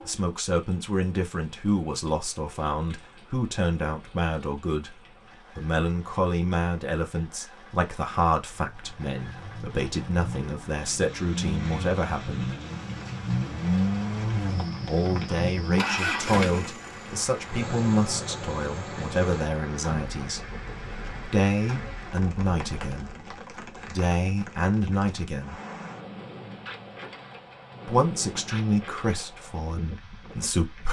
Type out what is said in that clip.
The smoke serpents were indifferent who was lost or found, who turned out bad or good. The melancholy mad elephants, like the hard fact men, abated nothing of their set routine whatever happened. All day Rachel toiled, as such people must toil, whatever their anxieties. Day and night again. Day and night again. Once extremely crestfallen and